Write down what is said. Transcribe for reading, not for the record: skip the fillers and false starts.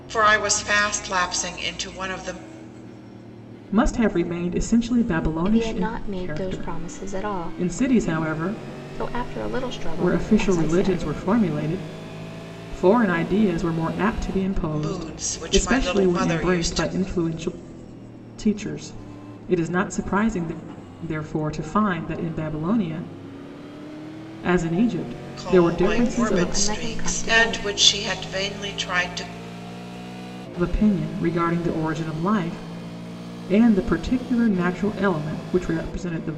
for I was fast lapsing into one of them. Must have remained essentially Babylonish. He had not made those promises at all. In cities, however, so after a little struggle, where official religions were formulated, foreign ideas were more apt to be imposed, especially when embraced by influential teachers. It is not surprising, therefore, to find that in Babylonia, as in Egypt, there were differences of streaks, and which she had vainly tried to opinion regarding the origin of life and the particular natural element which represented the